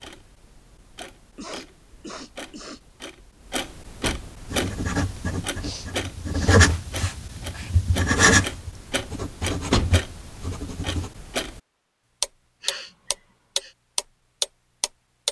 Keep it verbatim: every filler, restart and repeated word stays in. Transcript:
(no speech)